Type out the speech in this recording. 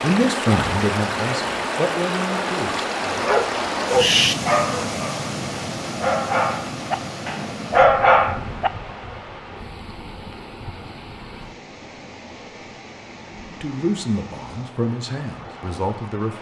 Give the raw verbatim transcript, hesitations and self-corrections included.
When this finding did not ask, what will you do? To loosen the bonds from his hands, result of the